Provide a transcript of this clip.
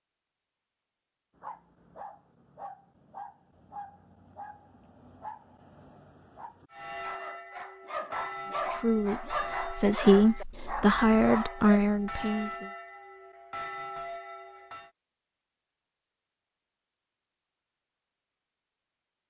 "Truly," says he, "the hard iron pains me."